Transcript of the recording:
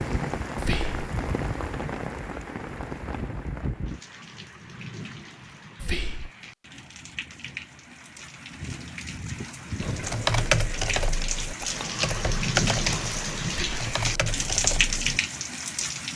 (no speech)